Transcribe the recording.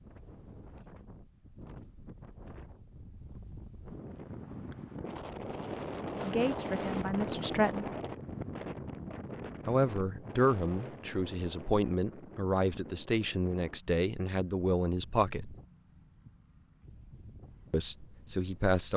Engaged for him by Mr. Stretton. However, Durham, true to his appointment, arrived at the station the next day and had the will in his pocket. So he passed